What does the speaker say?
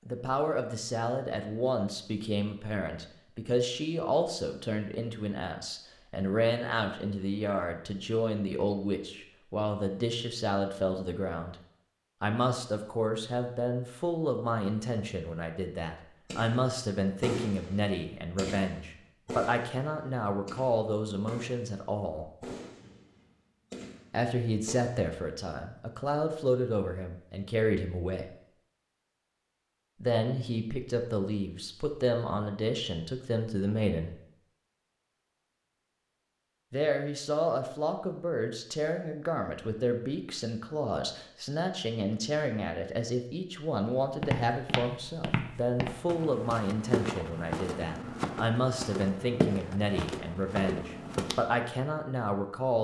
The power of the salad at once became apparent, because she also turned into an ass, and ran out into the yard to join the old witch, while the dish of salad fell to the ground. I must, of course, have been full of my intention when I did that. I must have been thinking of Nettie and revenge, but I cannot now recall those emotions at all. After he had sat there for a time, a cloud floated over him and carried him away. Then he picked up the leaves, put them on a dish, and took them to the maiden. There he saw a flock of birds tearing a garment with their beaks and claws, snatching and tearing at it as if each one wanted to have it for himself. Then, full of my intention when I did that, I must have been thinking of Nettie and revenge, but I cannot now recall